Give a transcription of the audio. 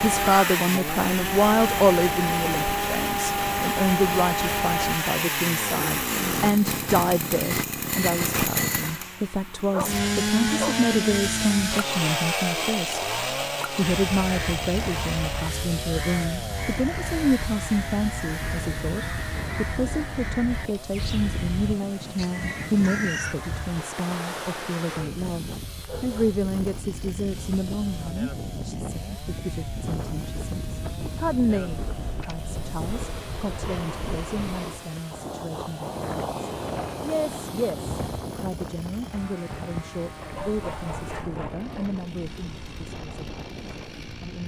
His father won the crown of Wild Olive in the Olympic Games and earned the right of fighting by the king's side, and died there, and I was proud of him. The fact was, the Countess had made a very strong impression on him from the first. He had admired her greatly during the past winter at Rome, but then it was only a passing fancy, as he thought. Because of platonic flirtations in a middle-aged man who never expected to inspire or feel a great love. Every villain gets his deserts in the long run, she said, with bitter sententiousness. "Pardon me," cried Sir Charles, promptly interposing and understanding the situation of the "Yes, yes," cried the General, angrily cutting short all references to the weather and the number of individuals.